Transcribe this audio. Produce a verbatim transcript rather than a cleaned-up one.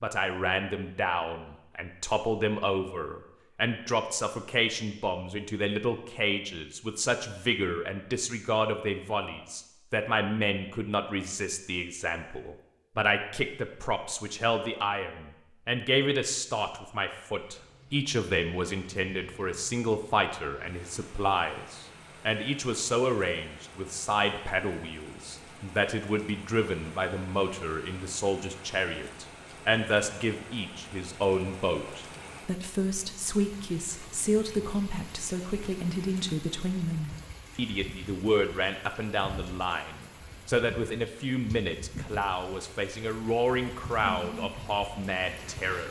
but I ran them down and toppled them over and dropped suffocation bombs into their little cages with such vigor and disregard of their volleys that my men could not resist the example. But I kicked the props which held the iron and gave it a start with my foot. Each of them was intended for a single fighter and his supplies, and each was so arranged with side paddle wheels that it would be driven by the motor in the soldier's chariot, and thus give each his own boat. That first sweet kiss sealed the compact so quickly entered into between them. Immediately the word ran up and down the line, so that within a few minutes Clow was facing a roaring crowd of half-mad terror.